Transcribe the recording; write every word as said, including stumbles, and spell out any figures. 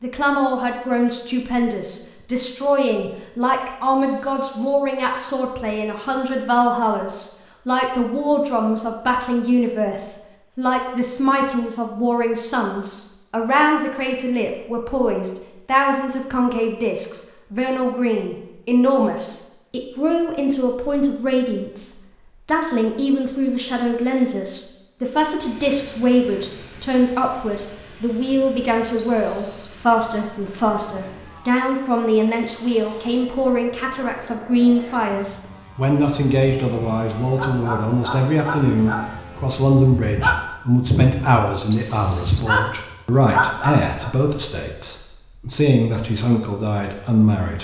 The clamour had grown stupendous, destroying, like armoured gods roaring at swordplay in a hundred Valhallas, like the war drums of battling universe, like the smitings of warring suns. Around the crater lip were poised thousands of concave discs, vernal green, enormous. It grew into a point of radiance, dazzling even through the shadowed lenses. The faceted discs wavered, turned upward. The wheel began to whirl, faster and faster. Down from the immense wheel came pouring cataracts of green fires. When not engaged otherwise, Walton would almost every afternoon cross London Bridge and would spend hours in the armourer's forge. Right heir to both estates, seeing that his uncle died unmarried.